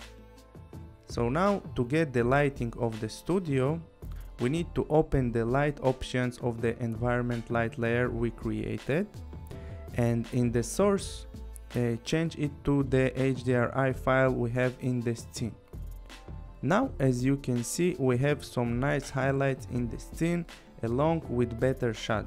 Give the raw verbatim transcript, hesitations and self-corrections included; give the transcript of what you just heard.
So now to get the lighting of the studio, we need to open the light options of the environment light layer we created, and in the source uh, change it to the H D R I file we have in the scene. Now as you can see, we have some nice highlights in the scene along with better shadows.